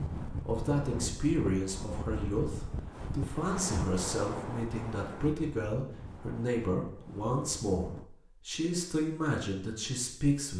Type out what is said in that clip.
of that experience of her youth to fancy herself meeting that pretty girl, her neighbor, once more. She is to imagine that she speaks